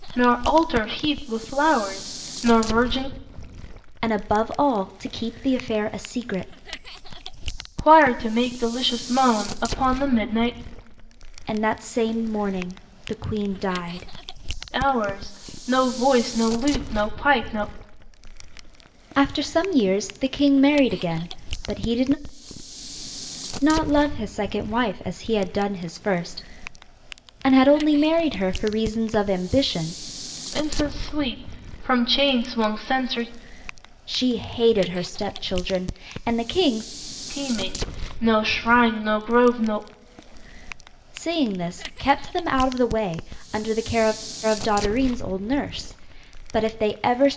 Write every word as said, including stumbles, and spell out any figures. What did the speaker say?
nor altar heaped with flowers, nor virgin, and above all to keep the affair a secret. Choir to make delicious moan upon the midnight, and that same morning the queen died. Hours, no voice, no lute, no pipe, no... After some years the king married again, but he did not, not love his second wife as he had done his first, and had only married her for reasons of ambition. Incense sweet, from chain swung censer. She hated her stepchildren, and the king, teeming, no shrine, no grove, no... Seeing this, kept them out of the way, under the care of, of Dotterine's old nurse. But if they ever